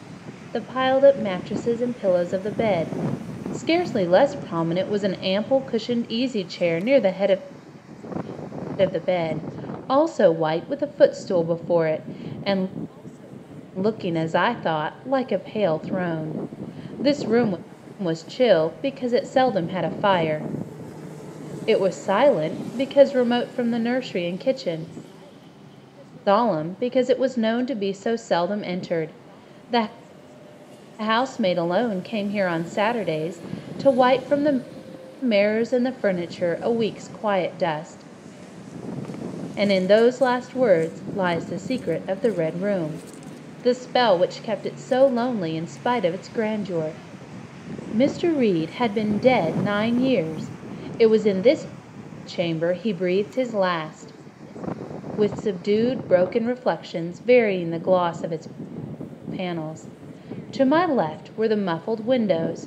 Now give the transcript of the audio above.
the piled-up mattresses and pillows of the bed. Scarcely less prominent was an ample cushioned easy-chair near the head of the bed, also white, with a footstool before it, and looking, as I thought, like a pale throne. This room was chill, because it seldom had a fire. It was silent, because remote from the nursery and kitchen. Solemn, because it was known to be so seldom entered. The housemaid alone came here on Saturdays to wipe from the mirrors and the furniture a week's quiet dust. And in those last words lies the secret of the Red Room, the spell which kept it so lonely in spite of its grandeur. Mr. Reed had been dead 9 years. It was in this chamber he breathed his last, with subdued, broken reflections varying the gloss of its panels. To my left were the muffled windows,